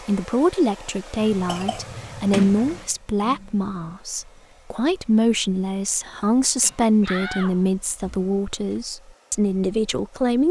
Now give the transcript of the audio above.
In the broad electric daylight, an enormous black mass, quite motionless, hung suspended in the midst of the waters. An individual claiming